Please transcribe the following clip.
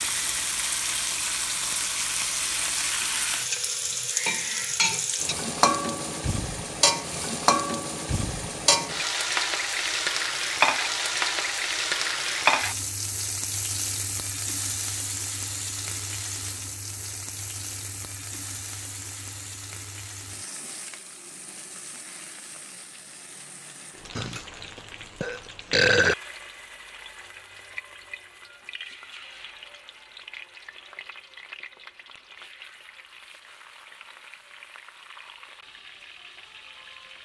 (no speech)